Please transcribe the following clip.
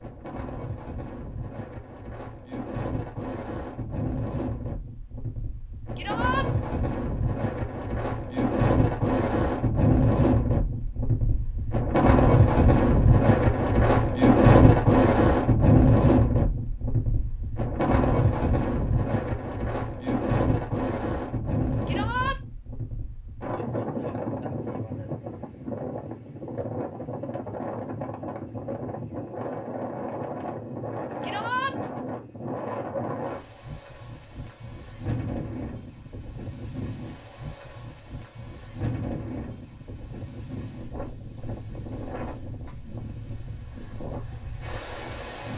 Get off! Get off! Get off!